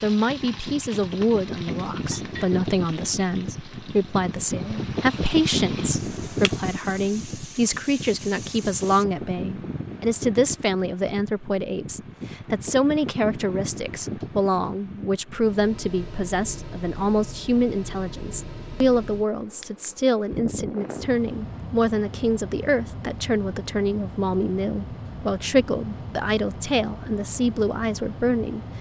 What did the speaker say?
"There might be pieces of wood on the rocks, but nothing on the sands," replied the sailor. "Have patience," replied Harding. "These creatures cannot keep us long at bay." It is to this family of the anthropoid apes that so many characteristics belong which prove them to be possessed of an almost human intelligence. The wheel of the world stood still an instant in its turning, more than the kings of the earth that turned with the turning of Maumee mill. While trickled the idle tale and the sea blue eyes were burning,